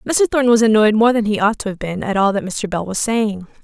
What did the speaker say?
Mr. Thorne was annoyed more than he ought to have been at all that Mr. Bell was saying.